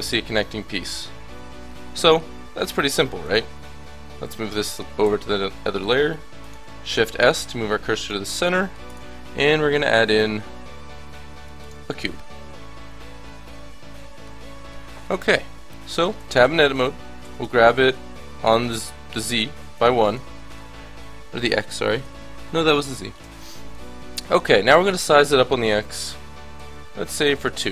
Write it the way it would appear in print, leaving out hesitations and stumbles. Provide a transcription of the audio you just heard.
see a connecting piece. So that's pretty simple, right? Let's move this over to the other layer. Shift S to move our cursor to the center, and we're going to add in a cube. Okay, so tab in edit mode, we'll grab it on the Z by 1, or the X, sorry. No, that was the Z. Okay, now we're going to size it up on the X, let's say for 2.